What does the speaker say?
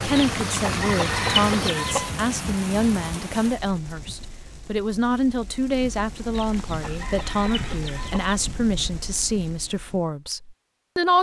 Kennicott sent word to Tom Gates, asking the young man to come to Elmhurst, but it was not until 2 days after the lawn party that Tom appeared and asked permission to see Mr. Forbes.